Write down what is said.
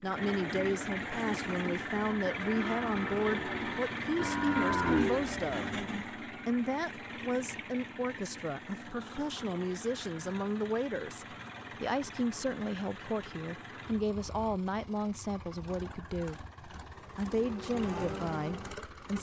Not many days had passed when we found that we had on board what few steamers can boast of, and that was an orchestra of professional musicians among the waiters. The Ice King certainly held court here and gave us all night-long samples of what he could do. I bade Jenny goodbye and